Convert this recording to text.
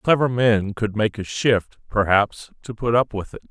Clever men could make a shift, perhaps, to put up with it.